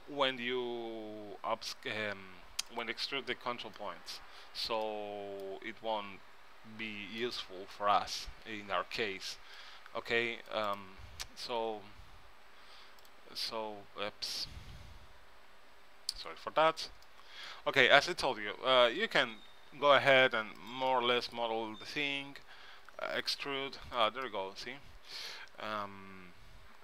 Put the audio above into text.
when you extrude the control points, so it won't be useful for us in our case. Okay, oops, sorry for that. Okay, as I told you, you can go ahead and more or less model the thing, extrude. There you go. See.